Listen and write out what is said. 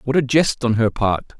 What a jest on her part!